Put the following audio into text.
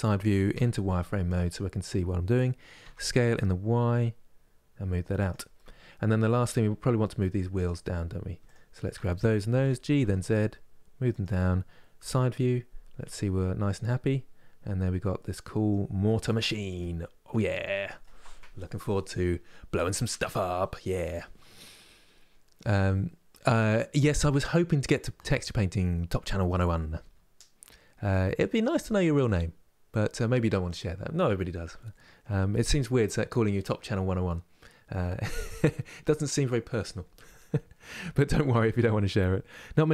side view into wireframe mode so I can see what I'm doing. Scale in the Y and move that out. And then the last thing, we probably want to move these wheels down, don't we? So let's grab those and those, G then Z, move them down, side view, let's see we're nice and happy. And then we got this cool mortar machine. Oh yeah, looking forward to blowing some stuff up, yeah. Yes, I was hoping to get to Texture Painting Top Channel 101. It'd be nice to know your real name, but maybe you don't want to share that. No, everybody does. It seems weird calling you Top Channel 101. It doesn't seem very personal. But don't worry if you don't want to share it. Not